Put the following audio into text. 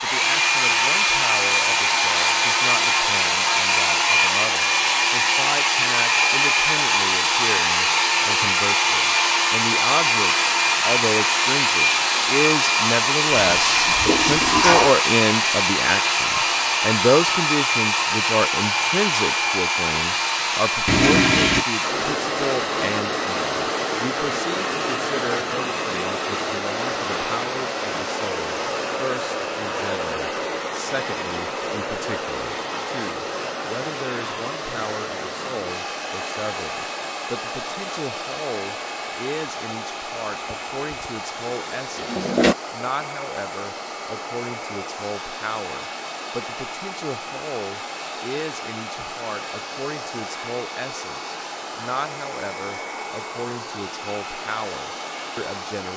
but the action of one power of the soul does not depend on that of another. The sight can act independently of hearing, and conversely, and the object, although extrinsic, is nevertheless the principle or end of the action, and those conditions which are intrinsic to a thing are proportionate to its principle and end. We proceed to consider those things which belong to the powers of the soul, first in general, secondly in particular. 2. Whether there is one power of the soul or several, but the potential whole is in each part according to its whole essence, not, however, according to its whole power, but the potential whole is in each part according to its whole essence, not, however, according to its whole power of generation.